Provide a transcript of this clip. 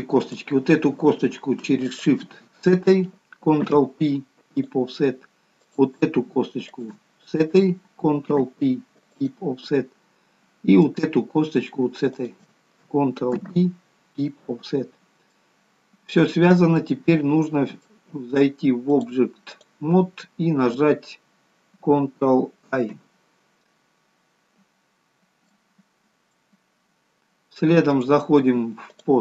косточки. Вот эту косточку через Shift с этой, Ctrl-P Keep Offset. Вот эту косточку с этой, Ctrl-P Keep Offset. И вот эту косточку вот с этой, Ctrl-P Keep Offset. Все связано. Теперь нужно зайти в Object Mode и нажать Ctrl-I. Следом заходим в